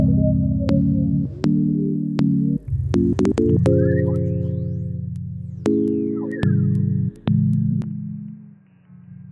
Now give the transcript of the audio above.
(no speech)